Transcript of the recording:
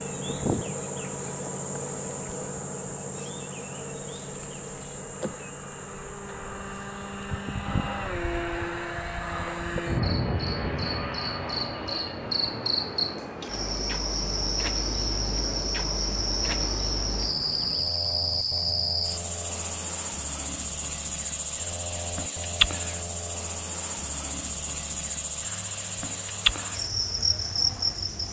(no speech)